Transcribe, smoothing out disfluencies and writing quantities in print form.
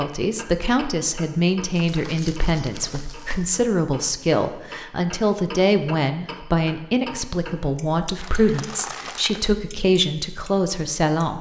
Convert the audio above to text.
The Countess had maintained her independence with considerable skill until the day when, by an inexplicable want of prudence, she took occasion to close her salon.